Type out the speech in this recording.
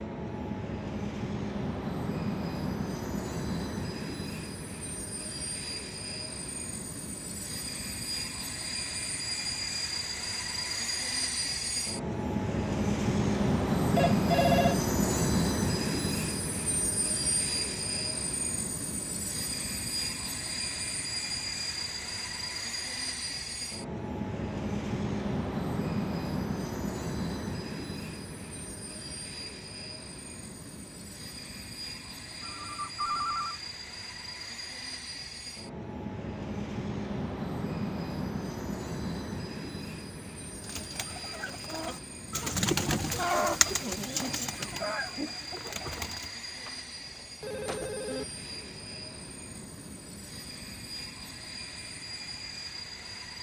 (no speech)